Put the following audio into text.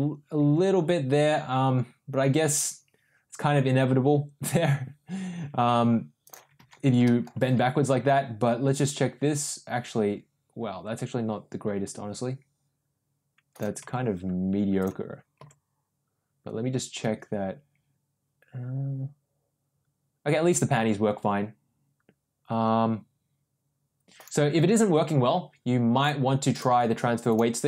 a little bit there, but I guess it's kind of inevitable there if you bend backwards like that. But let's just check this. Actually, well, that's actually not the greatest, honestly. That's kind of mediocre. But let me just check that. Okay, at least the panties work fine. So if it isn't working well, you might want to try the transfer weight stick.